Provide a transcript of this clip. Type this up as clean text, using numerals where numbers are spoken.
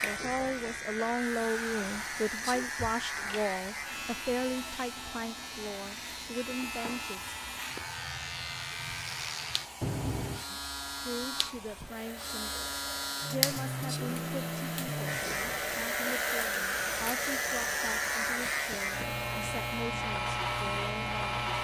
The hall was a long, low room with whitewashed walls, a fairly tight plank floor, wooden benches. Screwed to the frame timbers. There must have been 50 people there, counting the children. Archie dropped back into his chair and sat motionless for a long while.